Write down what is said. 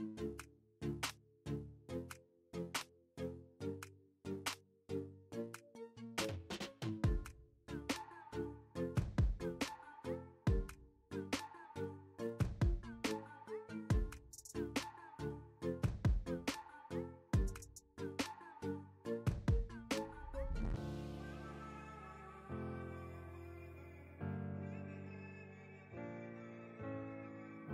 (no speech)